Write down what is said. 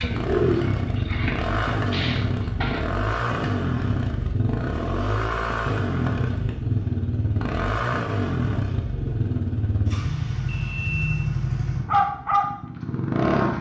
(no speech)